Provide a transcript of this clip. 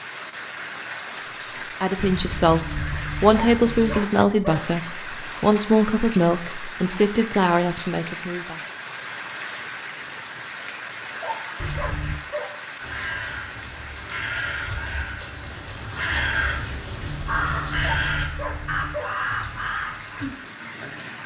Add a pinch of salt, 1 tablespoonful of melted butter, 1 small cup of milk and sifted flour enough to make a smooth batter.